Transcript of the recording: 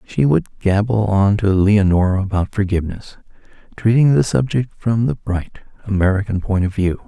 She would gabble on to Leonora about forgiveness, treating the subject from the bright American point of view.